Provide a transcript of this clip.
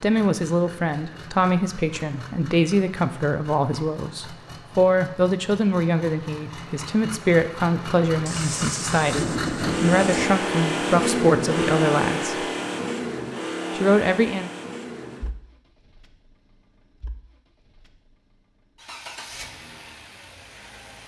Demi was his little friend, Tommy his patron, and Daisy the comforter of all his woes. For, though the children were younger than he, his timid spirit found pleasure in their innocent society, and rather shrunk from the rough sports of the elder lads. She rode every inn.